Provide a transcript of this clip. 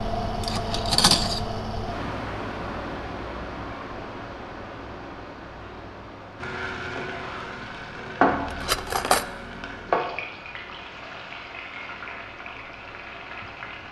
(no speech)